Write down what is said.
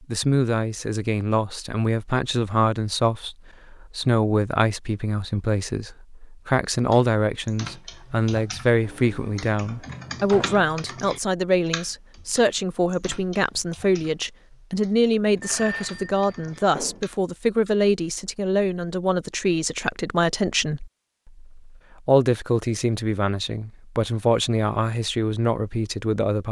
The smooth ice is again lost, and we have patches of hard and soft snow with ice peeping out in places, cracks in all directions, and legs very frequently down. I walked round, outside the railings, searching for her between gaps in the foliage, and had nearly made the circuit of the garden thus before the figure of a lady sitting alone under one of the trees attracted my attention. All difficulties seemed to be vanishing, but unfortunately our history was not repeated with the other